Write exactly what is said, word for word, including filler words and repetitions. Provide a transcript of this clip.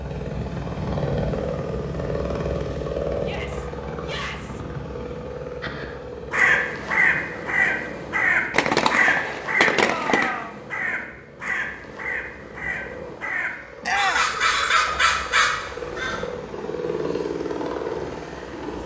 (no speech)